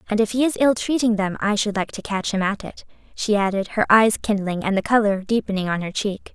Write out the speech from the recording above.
and if he is ill-treating them, I should like to catch him at it," she added, her eyes kindling and the color deepening on her cheek.